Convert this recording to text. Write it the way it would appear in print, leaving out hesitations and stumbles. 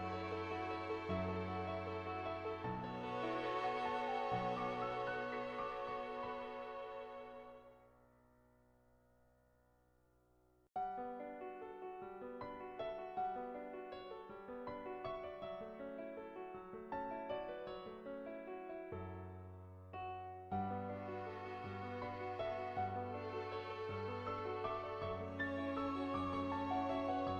(no speech)